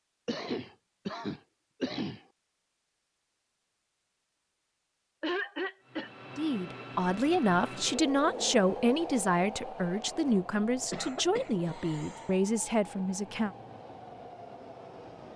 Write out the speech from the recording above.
Indeed, oddly enough, she did not show any desire to urge the newcomers to join the Abid. Raise his head from his account.